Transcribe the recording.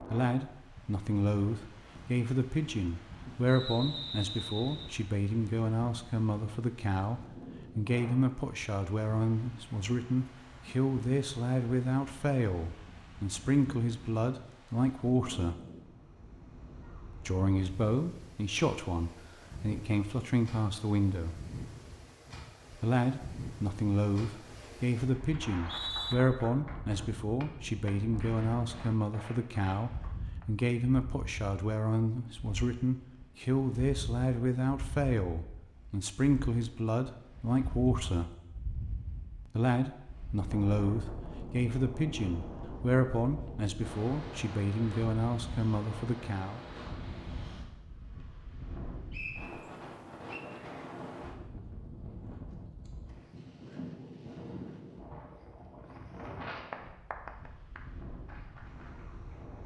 The lad, nothing loath, gave her the pigeon, whereupon, as before, she bade him go and ask her mother for the cow, and gave him a potsherd whereon was written, "Kill this lad without fail, and sprinkle his blood like water." Drawing his bow, he shot one, and it came fluttering past the window. The lad, nothing loath, gave her the pigeon, whereupon, as before, she bade him go and ask her mother for the cow, and gave him a potsherd whereon was written, "Kill this lad without fail, and sprinkle his blood like water." The lad, nothing loath, gave her the pigeon, whereupon, as before, she bade him go and ask her mother for the cow.